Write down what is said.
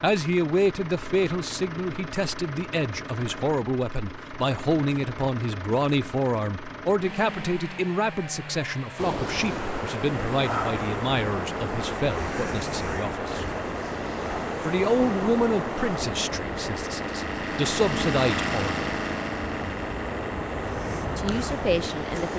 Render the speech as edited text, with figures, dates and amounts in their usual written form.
As he awaited the fatal signal, he tested the edge of his horrible weapon by honing it upon his brawny forearm, or decapitated in rapid succession a flock of sheep which had been provided by the admirers of his fell but necessary office. "For the old woman of Princess Street," says the citizen, "the subsidized order." To usurpation and the